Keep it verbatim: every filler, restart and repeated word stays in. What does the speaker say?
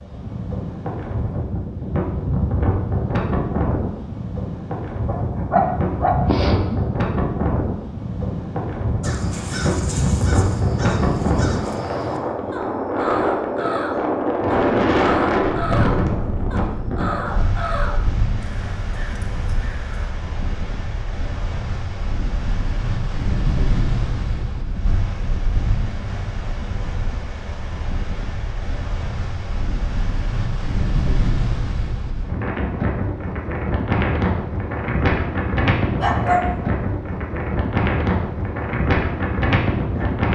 (no speech)